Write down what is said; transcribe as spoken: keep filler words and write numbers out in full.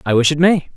I wish it may.